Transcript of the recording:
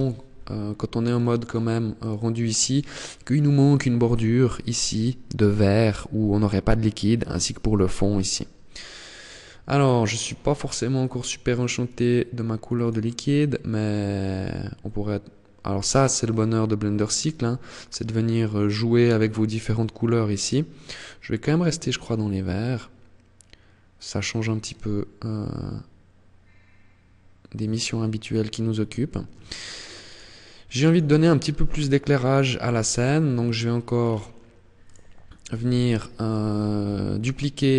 Quand on est en mode quand même rendu ici, qu'il nous manque une bordure ici de verre où on n'aurait pas de liquide, ainsi que pour le fond ici. Alors je suis pas forcément encore super enchanté de ma couleur de liquide, mais on pourrait... Alors ça c'est le bonheur de Blender Cycle, hein, c'est de venir jouer avec vos différentes couleurs ici. Je vais quand même rester je crois dans les verts, ça change un petit peu des missions habituelles qui nous occupent. J'ai envie de donner un petit peu plus d'éclairage à la scène, donc je vais encore venir dupliquer